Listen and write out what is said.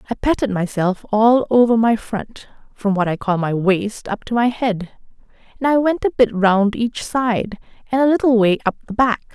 I patted myself all over my front, from what I call my waist up to my head, and I went a bit round each side and a little way up the back.